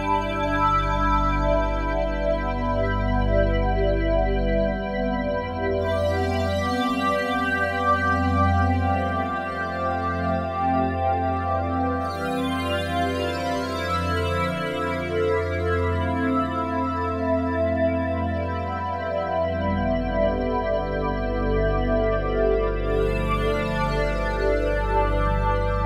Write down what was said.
(no speech)